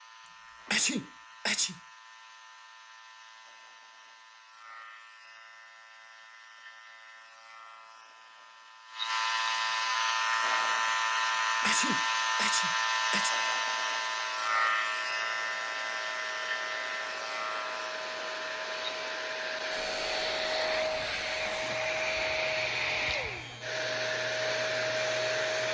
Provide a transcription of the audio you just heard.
Achim! Achim! Achim! Achim! Achim!